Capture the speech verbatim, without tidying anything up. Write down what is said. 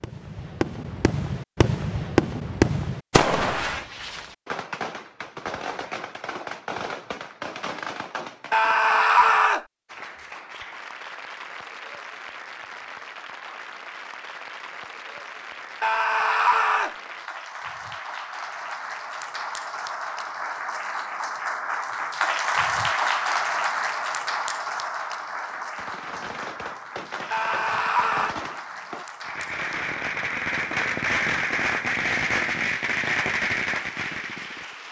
(no speech)